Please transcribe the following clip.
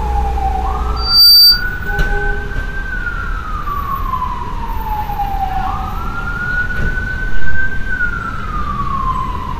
(no speech)